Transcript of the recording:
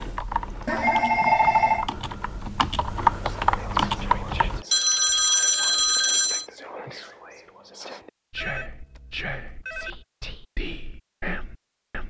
J, C, T, D, M,